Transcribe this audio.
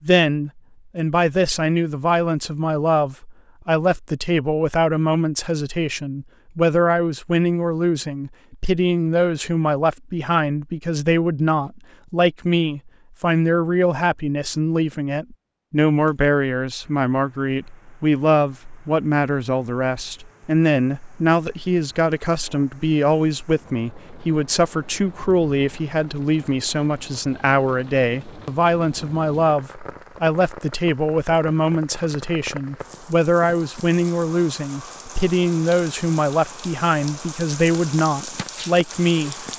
Then, and by this I knew the violence of my love, I left the table without a moment's hesitation, whether I was winning or losing, pitying those whom I left behind because they would not, like me, find their real happiness in leaving it. No more barriers, my Marguerite. We love, what matters all the rest? And then, now that he has got accustomed to be always with me, he would suffer too cruelly if he had to leave me so much as an hour a day. The violence of my love, I left the table without a moment's hesitation, whether I was winning or losing, pitying those whom I left behind because they would not, like me,